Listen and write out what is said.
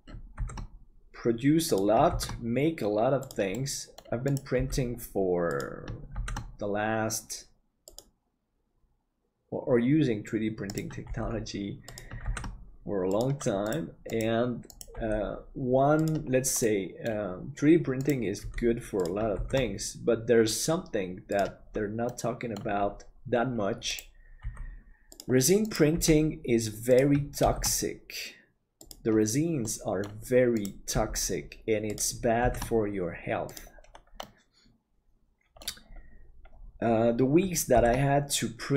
produce a lot, make a lot of things. I've been printing for the last, or using 3D printing technology for a long time, and let's say 3D printing is good for a lot of things, but there's something that they're not talking about that much. Resin printing is very toxic. The resins are very toxic, and it's bad for your health. The weeks that I had to print